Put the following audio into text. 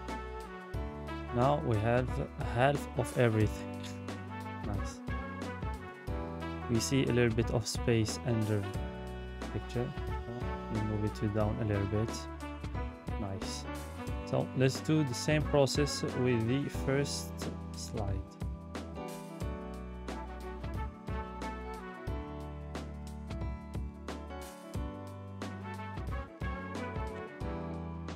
Now we have half of everything. Nice. We see a little bit of space under picture. We move it down a little bit. Nice. So let's do the same process with the first slide.